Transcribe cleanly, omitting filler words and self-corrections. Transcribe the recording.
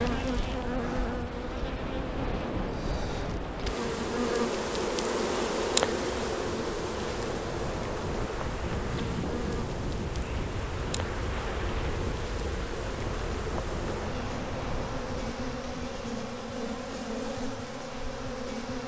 (no speech)